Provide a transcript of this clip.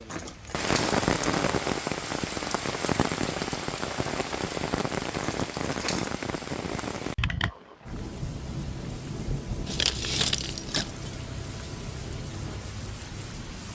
(no speech)